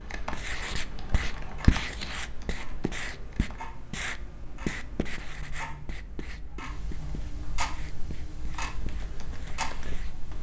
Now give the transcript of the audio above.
(no speech)